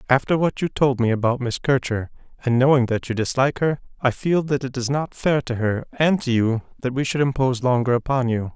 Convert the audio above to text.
After what you told me about Miss Kircher, and knowing that you dislike her, I feel that it is not fair to her and to you that we should impose longer upon you.